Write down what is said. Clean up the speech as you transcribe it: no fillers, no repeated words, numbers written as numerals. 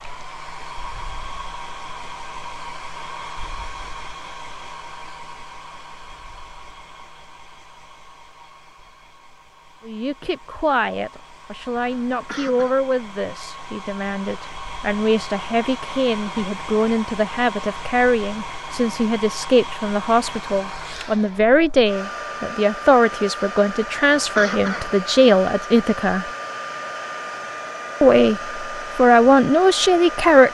Will you keep quiet, or shall I knock you over with this? He demanded, and raised a heavy cane he had grown into the habit of carrying since he had escaped from the hospital, on the very day that the authorities were going to transfer him to the jail at Ithaca. Away, for I want no shady character